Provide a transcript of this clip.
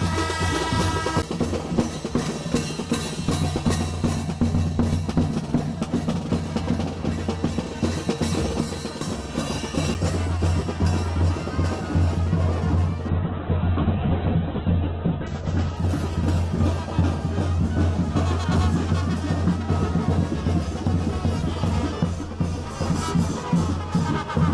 (no speech)